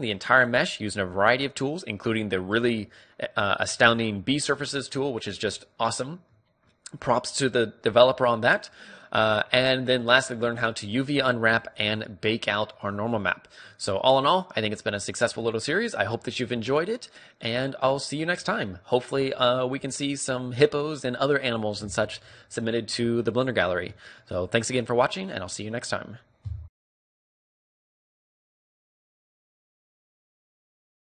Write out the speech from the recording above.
the entire mesh using a variety of tools, including the really astounding B-Surfaces tool, which is just awesome. Props to the developer on that. And then lastly, learn how to UV unwrap and bake out our normal map. So all in all, I think it's been a successful little series. I hope that you've enjoyed it, and I'll see you next time. Hopefully we can see some hippos and other animals and such submitted to the Blender Gallery. So thanks again for watching, and I'll see you next time.